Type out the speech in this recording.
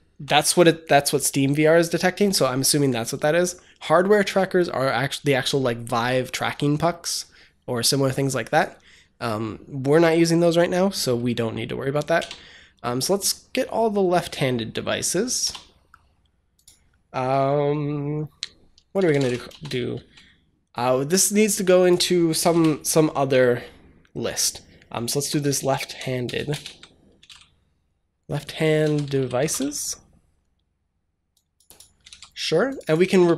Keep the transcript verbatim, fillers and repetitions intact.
That's what it. That's what Steam V R is detecting. So I'm assuming that's what that is. Hardware trackers are actually the actual like Vive tracking pucks or similar things like that. Um, we're not using those right now, so we don't need to worry about that. Um, so let's get all the left-handed devices. Um, what are we gonna do? Uh, this needs to go into some some other list. Um, so let's do this left-handed. Left-hand devices. Sure, and we can